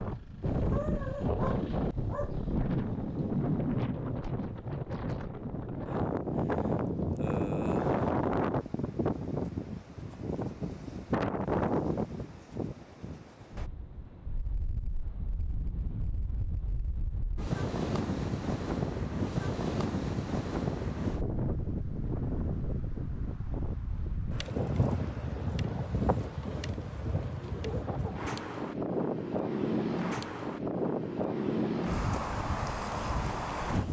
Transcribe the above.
(no speech)